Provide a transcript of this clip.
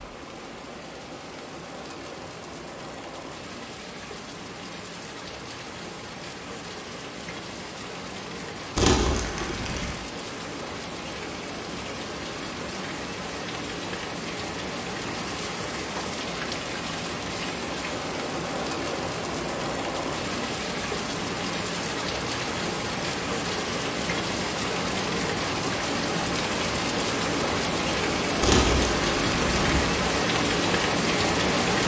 (no speech)